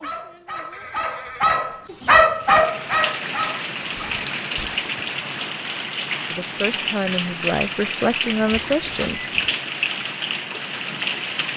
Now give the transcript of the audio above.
For the first time in his life, reflecting on the question.